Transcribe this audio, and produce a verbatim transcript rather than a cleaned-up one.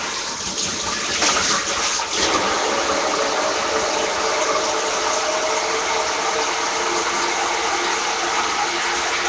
(no speech)